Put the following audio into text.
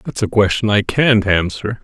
That's a question I can't answer.